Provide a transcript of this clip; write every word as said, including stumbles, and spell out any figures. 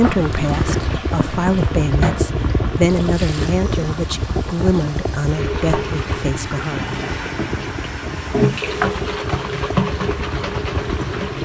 entering past a file of bayonets, then another lantern which glimmered on a deathly face behind.